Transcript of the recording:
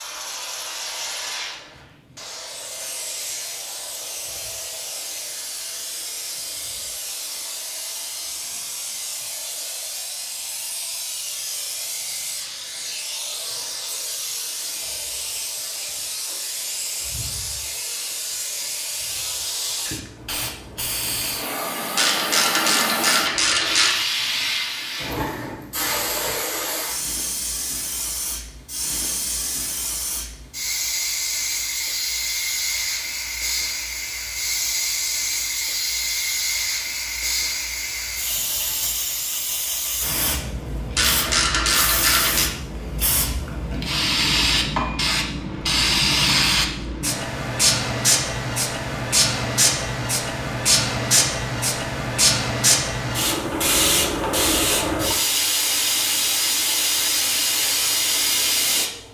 (no speech)